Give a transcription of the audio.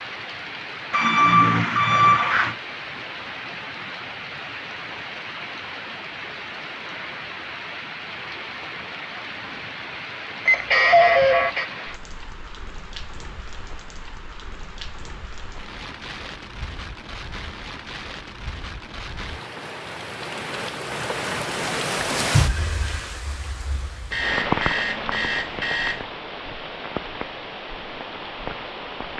(no speech)